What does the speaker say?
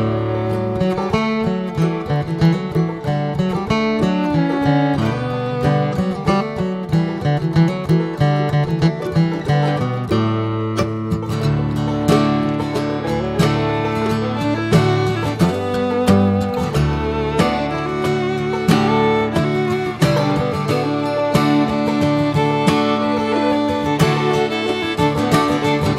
(no speech)